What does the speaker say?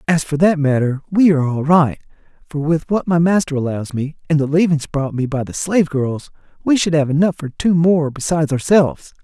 As for that matter, we are all right, for with what my master allows me, and the leavings brought me by the slave girls, we should have enough for 2 more besides ourselves.